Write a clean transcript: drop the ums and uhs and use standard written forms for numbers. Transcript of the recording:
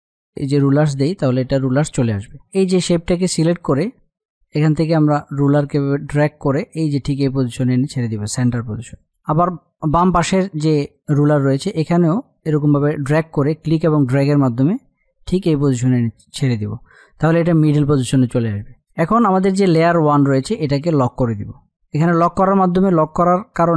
এই যে রুলার্স দেই তাহলে এটা রুলার্স চলে আসবে। এই যে শেপটাকে সিলেক্ট করে এখান থেকে আমরা রুলারকে ড্র্যাগ করে এই যে ঠিক এই পজিশনে এনে ছেড়ে দিব, সেন্টার পজিশন। আবার বাম পাশের যে রুলার রয়েছে এখানেও এরকমভাবে ড্র্যাগ করে ক্লিক এবং ড্র্যাগের মাধ্যমে ঠিক এই পজিশনে ছেড়ে দিব, তাহলে এটা মিডল পজিশনে চলে আসবে। এখন আমাদের যে লেয়ার 1 রয়েছে এটাকে লক করে দিব। এখানে লক করার মাধ্যমে লক করার কারণে